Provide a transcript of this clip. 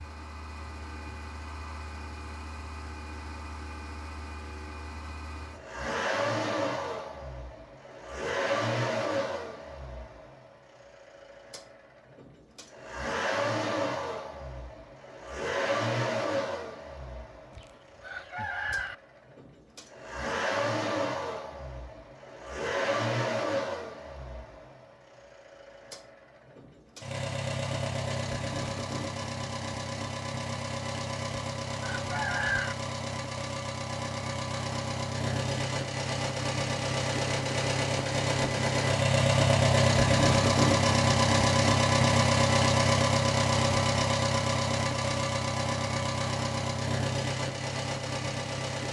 (no speech)